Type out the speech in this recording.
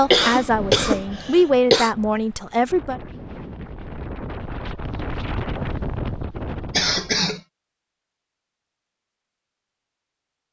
As I was saying, we waited that morning till everybody